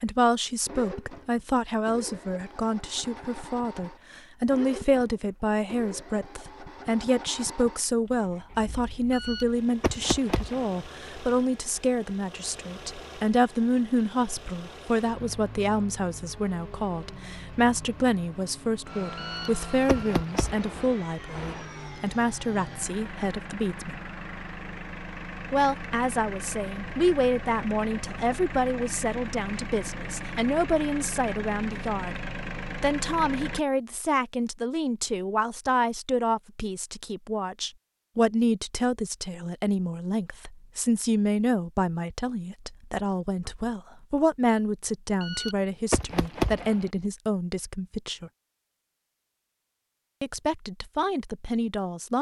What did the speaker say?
And while she spoke, I thought how Elzevir had gone to shoot her father, and only failed of it by a hair's breadth. And yet she spoke so well, I thought he never really meant to shoot at all, but only to scare the magistrate. And of the Moonhoon Hospital, for that was what the almshouses were now called, Master Glennie was first warden, with fair rooms and a full library, and Master Ratsey, head of the beadsmen. Well, as I was saying, we waited that morning till everybody was settled down to business, and nobody in sight around the yard. Then Tom he carried the sack into the lean-to, whilst I stood off a piece to keep watch. What need to tell this tale at any more length, since you may know by my telling it that all went well. For what man would sit down to write a history that ended in his own discomfiture? He expected to find the penny dolls